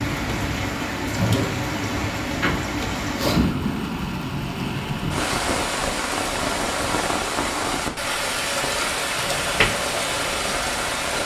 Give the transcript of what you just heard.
(no speech)